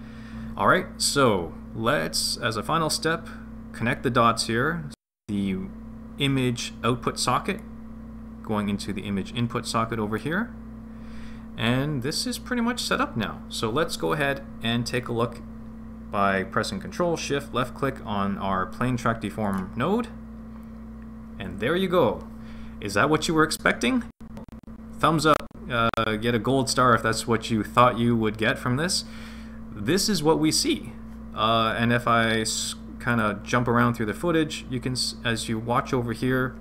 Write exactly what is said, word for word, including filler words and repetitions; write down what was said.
Alright, so let's, as a final step, connect the dots here. The image output socket going into the image input socket over here. And this is pretty much set up now. So let's go ahead and take a look by pressing Control Shift left click on our Plane Track Deform node. And there you go. Is that what you were expecting? Thumbs up, uh, get a gold star if that's what you thought you would get from this. This is what we see. Uh, and if I kind of jump around through the footage, you can, as you watch over here,